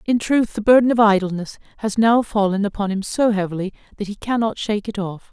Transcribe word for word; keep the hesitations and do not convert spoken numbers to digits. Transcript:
In truth, the burden of idleness has now fallen upon him so heavily that he cannot shake it off.